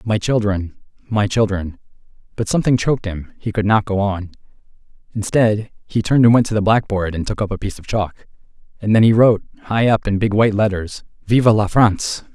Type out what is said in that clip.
My children, my children. But something choked him. He could not go on. Instead, he turned and went to the blackboard and took up a piece of chalk. And then he wrote, high up in big white letters, Vive la France!